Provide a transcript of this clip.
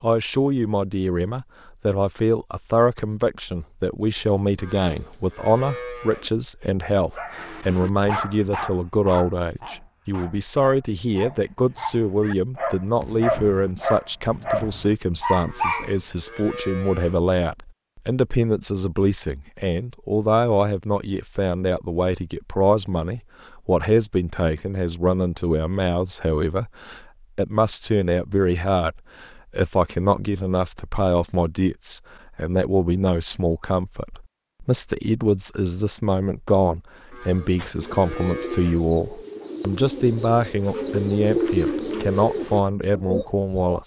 I assure you, my dear Emma, that I feel a thorough conviction that we shall meet again, with honour, riches, and health, and remain together till a good old age. You will be sorry to hear that good Sir William did not leave her in such comfortable circumstances as his fortune would have allowed. Independence is a blessing, and, although I have not yet found out the way to get prize money, what has been taken has run into our mouths. However, it must turn out very hard if I cannot get enough to pay off my debts, and that will be no small comfort. Mr. Edwards is this moment gone, and begs his compliments to you all. I'm just embarking in the Amphion, cannot find Admiral Cornwallis.